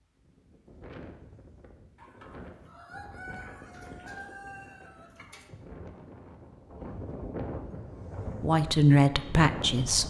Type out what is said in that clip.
White and red patches.